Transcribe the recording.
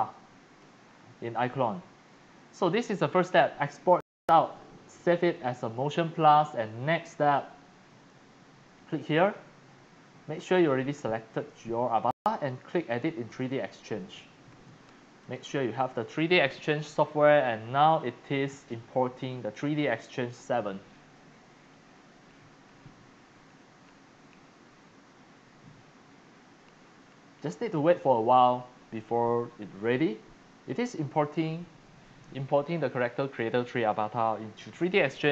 in iClone. So this is the first step, export out, save it as a Motion Plus, and next step, click here, make sure you already selected your avatar and click Edit in 3D Exchange. Make sure you have the 3D Exchange software, and now it is importing the 3D Exchange 7. Just need to wait for a while before it's ready. It is importing the Character Creator 3 avatar into 3D Exchange.